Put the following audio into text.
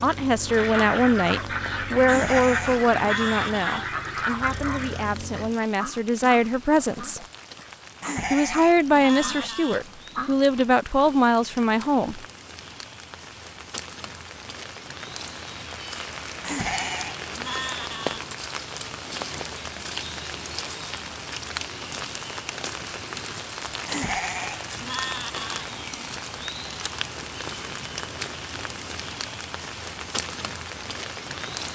Aunt Hester went out one night, where or for what I do not know, and happened to be absent when my master desired her presence. He was hired by a Mr. Stewart, who lived about 12 miles from my home.